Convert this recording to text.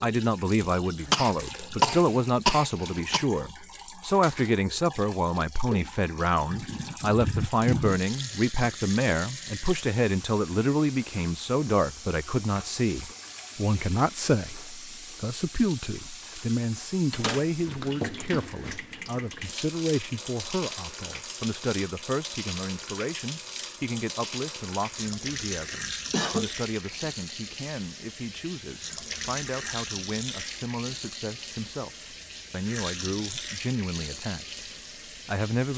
I did not believe I would be followed, but still it was not possible to be sure. So after getting supper while my pony fed round, I left the fire burning, repacked the mare, and pushed ahead until it literally became so dark that I could not see. One cannot say, thus appealed to, the man seemed to weigh his words carefully, out of consideration for her Otho. From the study of the first, he can learn inspiration. He can get uplift and lofty enthusiasm. From the study of the second, he can, if he chooses, find out how to win a similar success himself. I knew I grew genuinely attached. I have never